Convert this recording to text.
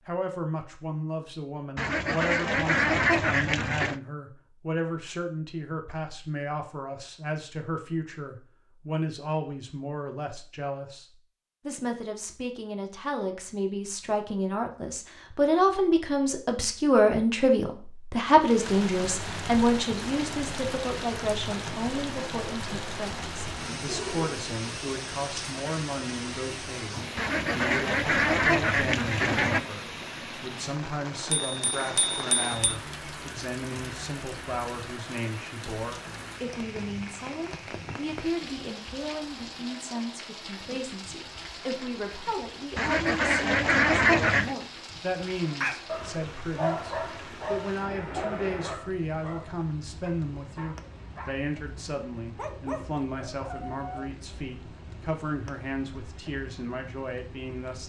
However much one loves a woman, whatever conflict one may have in her, whatever certainty her past may offer us as to her future, one is always more or less jealous. This method of speaking in italics may be striking and artless, but it often becomes obscure and trivial. The habit is dangerous, and one should use this difficult digression only before intimate friends. This courtesan, who would cost more money in those days, would sometimes sit on the grass for an hour, examining a simple flower whose name she bore. If we remain silent, we appear to be inhaling the incense with complacency. If we repel it, we are more. That means, said Prudence, that when I have 2 days free, I will come and spend them with you. I entered suddenly, and flung myself at Marguerite's feet, covering her hands with tears in my joy at being thus